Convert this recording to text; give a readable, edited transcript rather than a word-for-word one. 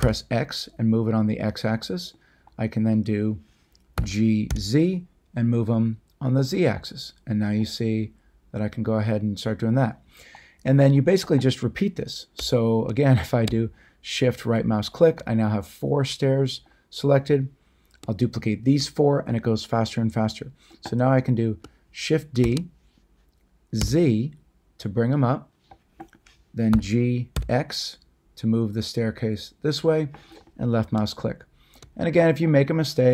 press X and move it on the X-axis. I can then do GZ and move them on the Z-axis. And now you see that I can go ahead and start doing that. And then you basically just repeat this. So again, if I do Shift right mouse click, I now have 4 stairs selected. I'll duplicate these 4 and it goes faster and faster. So now I can do Shift D, Z to bring them up, then GX to move the staircase this way, and left mouse click. And again, if you make a mistake,